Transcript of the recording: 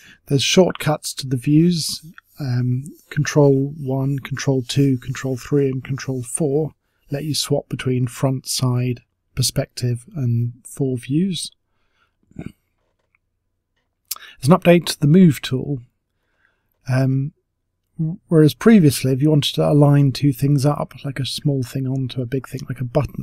There's shortcuts to the views, Control 1, Control 2, Control 3 and Control 4 let you swap between front, side, perspective and 4 views. There's an update to the Move tool. Whereas previously, if you wanted to align two things up, like a small thing onto a big thing, like a button,